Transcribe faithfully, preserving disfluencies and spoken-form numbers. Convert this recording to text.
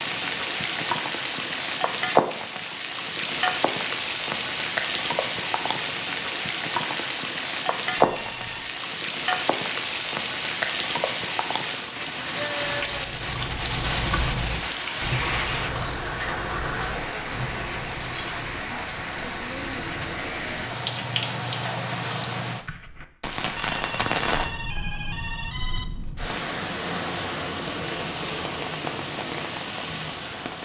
(no speech)